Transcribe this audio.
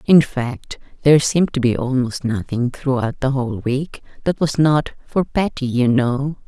In fact, there seemed to be almost nothing throughout the whole week that was not for Patty, you know.